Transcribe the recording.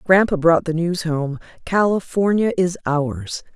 Grandpa brought the news home. California is ours.